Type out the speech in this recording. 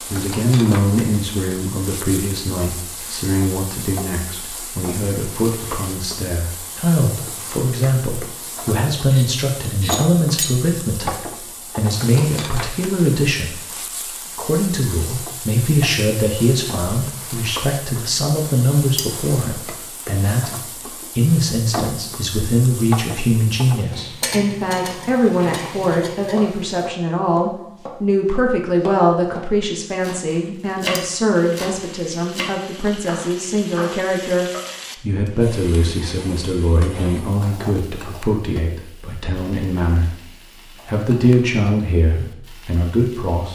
And again the moan in his room of the previous night, considering what to do next, when he heard a foot upon the stair. Child, for example, who has been instructed in the elements of arithmetic, and has made a particular addition, according to rule, may be assured that he has found, with respect to the sum of the numbers before him, and that, in this instance, is within the reach of human genius. In fact, everyone at court, of any perception at all, knew perfectly well the capricious fancy and absurd despotism of the princess's singular character. You had better, Lucy, said Mr. Lloyd, doing all he could to propitiate by tone and manner. Have the dear child here, and our good Pross,